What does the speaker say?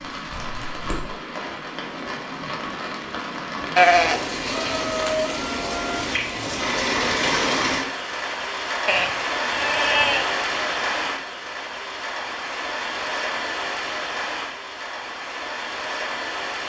(no speech)